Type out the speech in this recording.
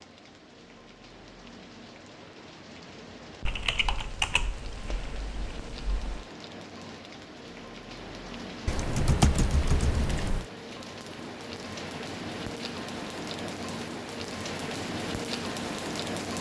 (no speech)